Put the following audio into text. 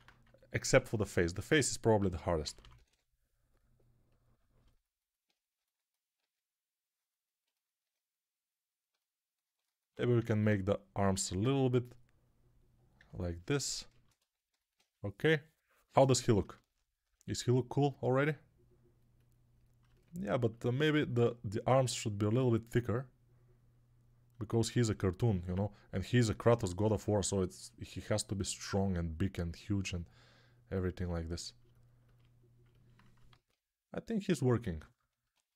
except for the face. The face is probably the hardest. Maybe we can make the arms a little bit like this. Okay. How does he look? Is he look cool already? Yeah, but maybe the arms should be a little bit thicker. Because he's a cartoon, you know, and he's a Kratos God of War, so he has to be strong and big and huge and everything like this. I think he's working.